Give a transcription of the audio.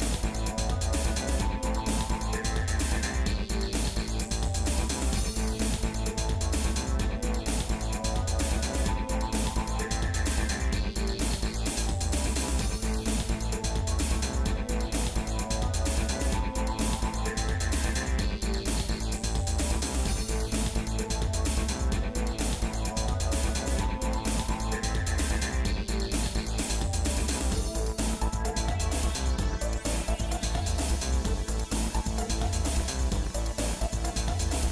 (no speech)